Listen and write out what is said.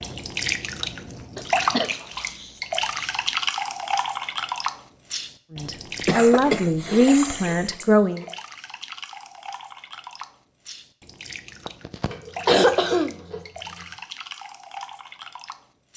A lovely green plant growing.